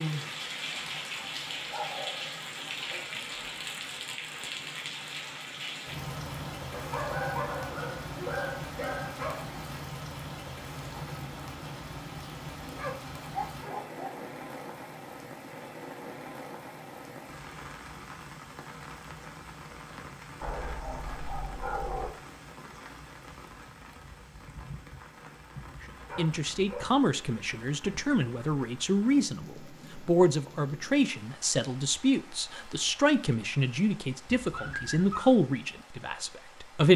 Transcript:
Interstate Commerce Commissioners determine whether rates are reasonable. Boards of arbitration settle disputes. The Strike Commission adjudicates difficulties in the coal region aspect.